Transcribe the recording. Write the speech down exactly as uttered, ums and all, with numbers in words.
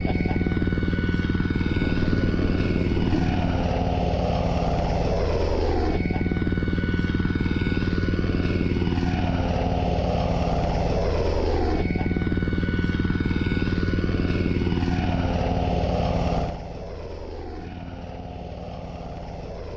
(no speech)